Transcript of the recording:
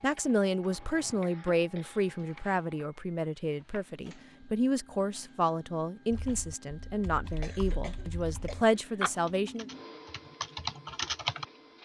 Maximilian was personally brave and free from depravity or premeditated perfidy, but he was coarse, volatile, inconsistent, and not very able, which was the pledge for the salvation of